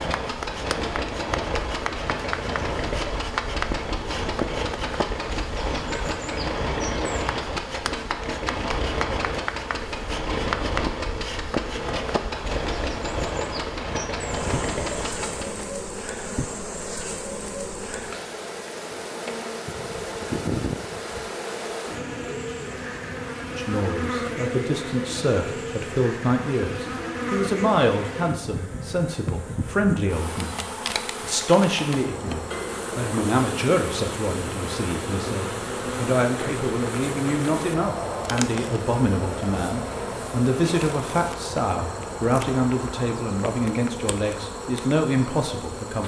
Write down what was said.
Noise like a distant surf had filled my ears. He was a mild, handsome, sensible, friendly old man. Astonishingly ignorant. I am an amateur of such wonder, you see, he said, but I am capable of leaving you not enough. Handy, abominable to man, and the visit of a fat sow, routing under the table and rubbing against your legs, is no impossible for comfort.